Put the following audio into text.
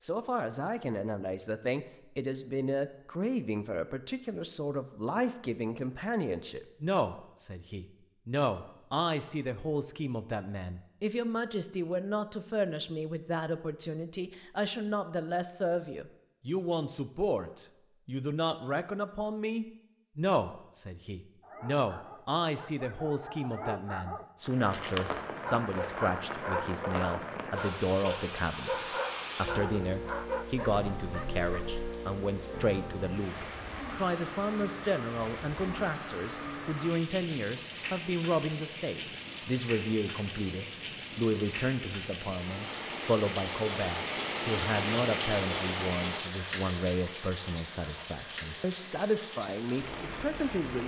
So far as I can analyze the thing, it has been a craving for a particular sort of life-giving companionship. No, said he. No, I see the whole scheme of that man. If your majesty were not to furnish me with that opportunity, I should not the less serve you. You want support. You do not reckon upon me? No, said he. No, I see the whole scheme of that man. Soon after, somebody scratched with his nail at the door of the cabin. After dinner, he got into his carriage and went straight to the Louvre. Try the farmers general and contractors who during 10 years have been robbing the state. This review completed, Louis returned to his apartments, followed by Colbert, who had not apparently warmed with one ray of personal satisfaction. They're satisfying me. Presently